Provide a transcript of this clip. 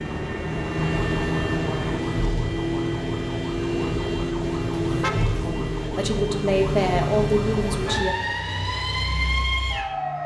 That you would lay bare all the wounds which you